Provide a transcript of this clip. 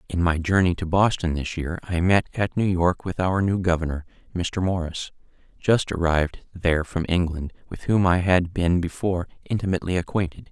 In my journey to Boston this year, I met at New York with our new governor, Mr. Morris, just arrived there from England, with whom I had been before intimately acquainted.